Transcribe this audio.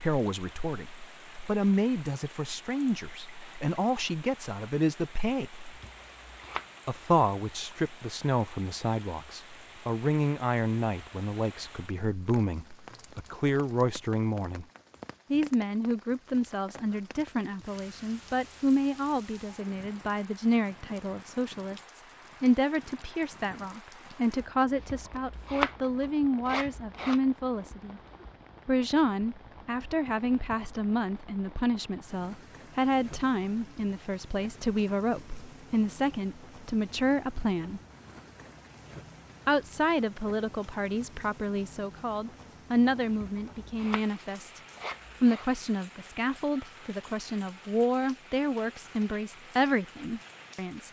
Carol was retorting. But a maid does it for strangers, and all she gets out of it is the pay. A thaw which stripped the snow from the sidewalks, a ringing iron night when the lakes could be heard booming, a clear roistering morning. These men who grouped themselves under different appellations, but who may all be designated by the generic title of socialists, endeavored to pierce that rock and to cause it to spout forth the living waters of human felicity. Brujon, after having passed a month in the punishment cell, had had time, in the first place, to weave a rope, in the second, to mature a plan. Outside of political parties properly so called, another movement became manifest. From the question of the scaffold to the question of war, their works embraced everything.